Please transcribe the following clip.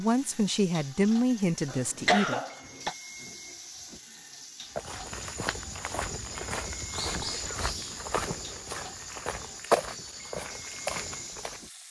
Once when she had dimly hinted this to Edith.